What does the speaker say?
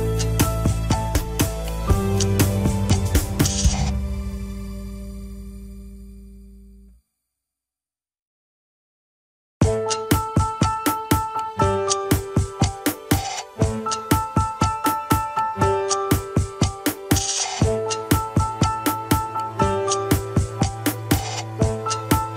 (no speech)